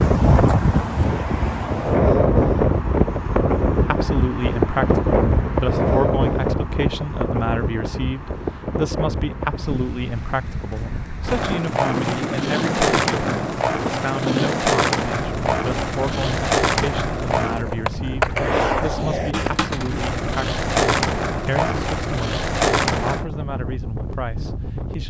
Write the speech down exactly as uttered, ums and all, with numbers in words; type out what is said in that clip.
Absolutely impractical. But if the foregoing explication of the matter be received, this must be absolutely impracticable. Such uniformity in every case given is found in no part of nature. But if the foregoing explication of the matter be received, this must be absolutely impracticable. Caring to switch the money, if the seller offers them at a reasonable price, he shall